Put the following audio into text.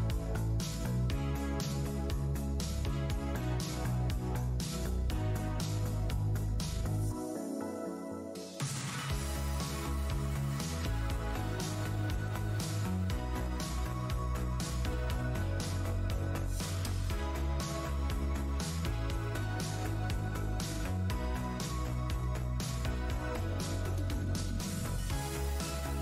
(no speech)